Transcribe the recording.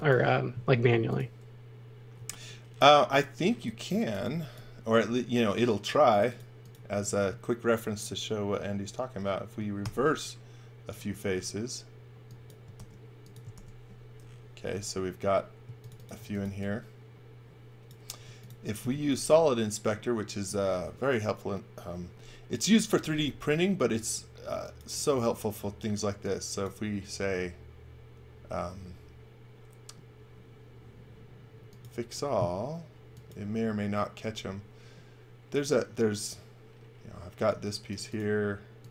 or like manually? I think you can, or at least, you know, it'll try. As a quick reference to show what Andy's talking about, if we reverse a few faces. Okay, so we've got a few in here. If we use Solid Inspector, which is very helpful, it's used for 3D printing, but it's so helpful for things like this. So if we say fix all, it may or may not catch them. I've got this piece here,